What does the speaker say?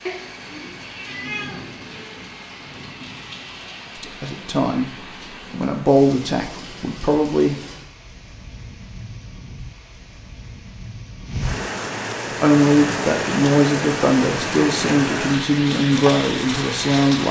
at a time when a bold attack would probably only that the noise of the thunder still seemed to continue and grow into a sound